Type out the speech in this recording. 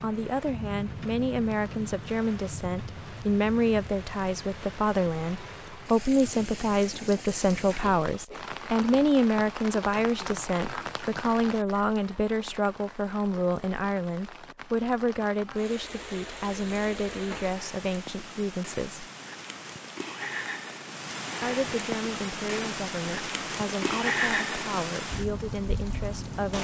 On the other hand, many Americans of German descent, in memory of their ties with the fatherland, openly sympathized with the Central Powers, and many Americans of Irish descent, recalling their long and bitter struggle for Home Rule in Ireland, would have regarded British defeat as a merited redress of ancient grievances. Regarded the German imperial government as an autocratic power wielded in the interest of an